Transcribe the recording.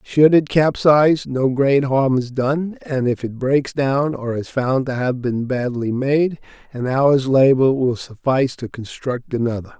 Should it capsize, no great harm is done, and if it breaks down or is found to have been badly made, an hour's labor will suffice to construct another.